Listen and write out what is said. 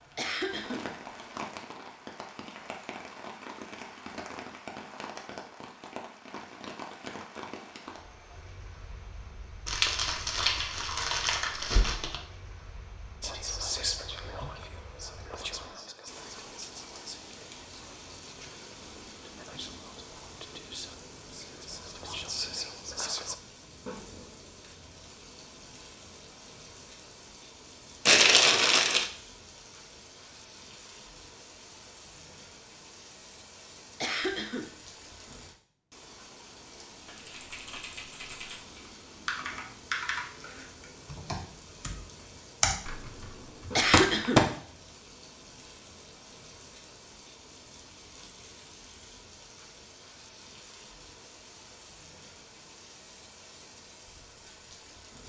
(no speech)